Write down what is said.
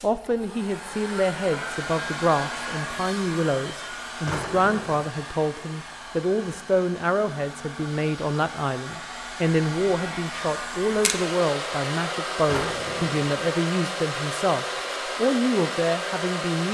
Often he had seen their heads above the grass and tiny willows, and his grandfather had told him that all the stone arrowheads had been made on that island, and in war had been shot all over the world by magic bows, who had never used them himself, or knew of their having been